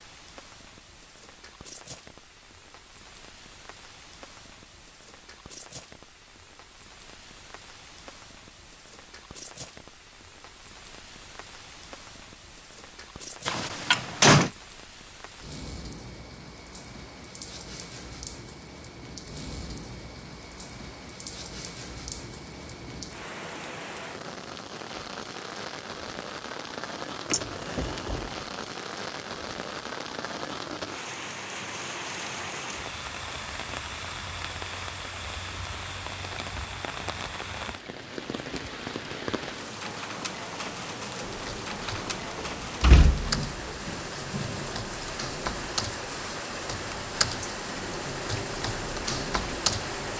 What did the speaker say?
(no speech)